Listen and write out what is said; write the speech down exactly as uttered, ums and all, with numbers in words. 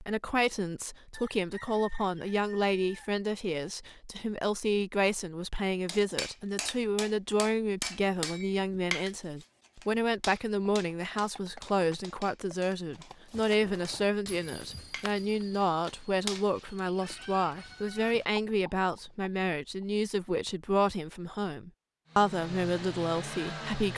An acquaintance took him to call upon a young lady friend of his to whom Elsie Grayson was paying a visit, and the two were in the drawing room together when the young man entered. When he went back in the morning, the house was closed and quite deserted, not even a servant in it, and I knew not where to look for my lost wife. He was very angry about my marriage, the news of which had brought him from home. "Father," murmured little Elsie, "happy